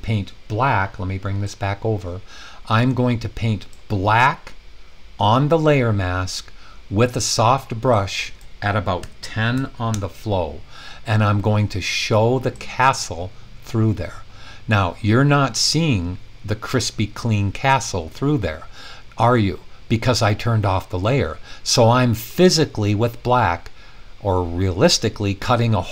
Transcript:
paint black. Let me bring this back over. I'm going to paint black on the layer mask with a soft brush at about 10 on the flow. And I'm going to show the castle through there. Now, you're not seeing the crispy clean castle through there, are you? Because I turned off the layer. So I'm physically with black, or realistically, cutting a